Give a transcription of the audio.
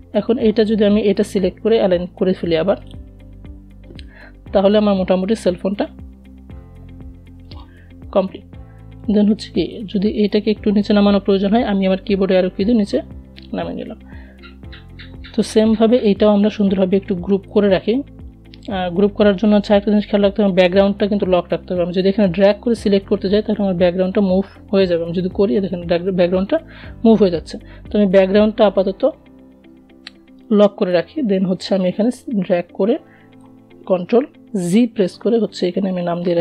এখন এটা যদি আমি এটা সিলেক্ট করে অ্যালাইন করে ফেলি আবার, তাহলে আমার মোটামুটি সেলফোনটা কমপ্লিট। দেন হচ্ছে কি, যদি এটাকে একটু নিচে নামানোর প্রয়োজন হয়, আমি আমার কিবোর্ডে অ্যারো কি দিয়ে নিচে নামিয়ে নিলাম। তো সেমভাবে এইটাও আমরা সুন্দরভাবে একটু গ্রুপ করে রাখি। গ্রুপ করার জন্য হচ্ছে একটা জিনিস খেয়াল রাখতে হবে, ব্যাকগ্রাউন্ডটা কিন্তু লক রাখতে হবে। আমি যদি এখানে ড্র্যাগ করে সিলেক্ট করতে যাই, তাহলে আমার ব্যাকগ্রাউন্ডটা মুভ হয়ে যাবে। আমি যদি করি, দেখেন ব্যাকগ্রাউন্ডটা মুভ হয়ে যাচ্ছে। তো আমি ব্যাকগ্রাউন্ডটা আপাতত লক করে রাখি। দেন হচ্ছে আমি এখানে ড্র্যাগ করে Ctrl Z প্রেস করে হচ্ছে এখানে আমি নাম দিয়ে